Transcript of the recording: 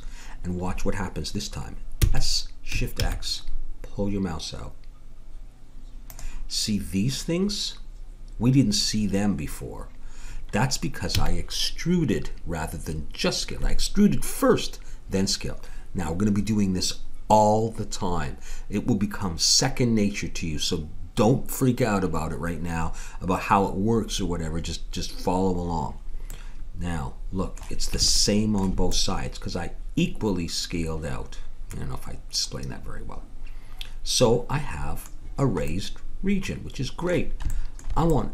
And watch what happens this time. S, Shift X, pull your mouse out. See these things? We didn't see them before. That's because I extruded rather than just scaled. I extruded first, then scaled. Now we're going to be doing this all the time. It will become second nature to you. So don't freak out about it right now, about how it works or whatever. Just follow along. Now, look, it's the same on both sides because I equally scaled out. I don't know if I explained that very well. So I have a raised region, which is great. I want